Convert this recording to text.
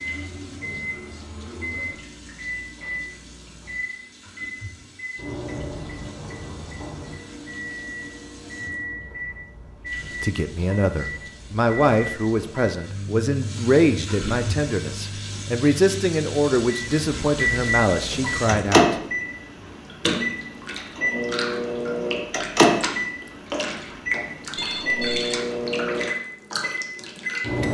to get me another. My wife, who was present, was enraged at my tenderness, and resisting an order which disappointed her malice, she cried out,